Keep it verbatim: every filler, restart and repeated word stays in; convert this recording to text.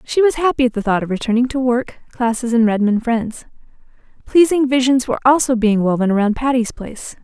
She was happy at the thought of returning to work, classes, and Redmond friends. Pleasing visions were also being woven around Patty's place.